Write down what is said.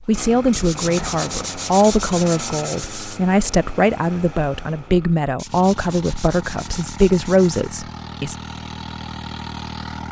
We sailed into a great harbor, all the color of gold, and I stepped right out of the boat on a big meadow, all covered with buttercups as big as roses.